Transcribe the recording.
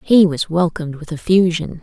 He was welcomed with effusion.